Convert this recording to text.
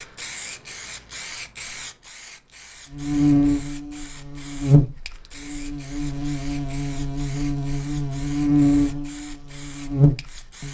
(no speech)